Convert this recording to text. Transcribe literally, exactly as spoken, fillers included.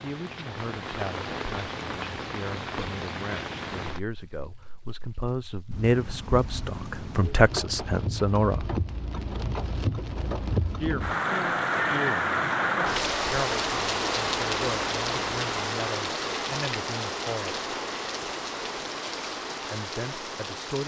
The original herd of cattle pastured in the Sierra Bonita Ranch thirty years ago was composed of native scrub stock from Texas and Sonora. Deer, deer, terrible times since they work in between the meadows and in between the forests. And then a distorted